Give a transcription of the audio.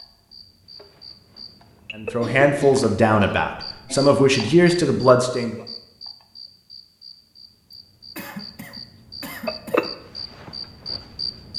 and throw handfuls of down about, some of which adheres to the bloodstained.